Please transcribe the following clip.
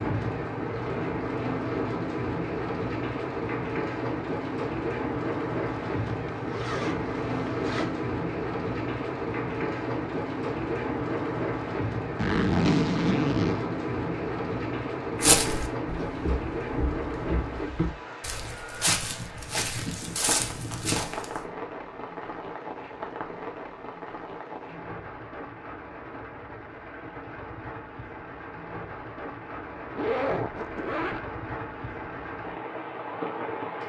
(no speech)